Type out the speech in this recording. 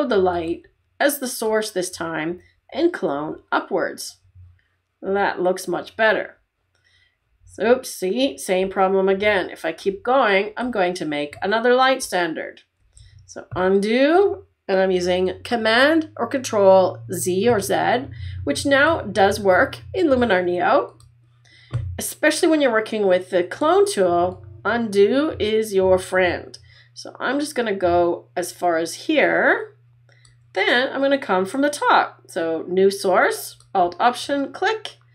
the light as the source this time and clone upwards. That looks much better. So, oops, see, same problem again. If I keep going, I'm going to make another light standard. So undo, and I'm using Command or Control Z or Z, which now does work in Luminar Neo. Especially when you're working with the clone tool, undo is your friend. So I'm just going to go as far as here. Then I'm going to come from the top. So new source, Alt Option, click,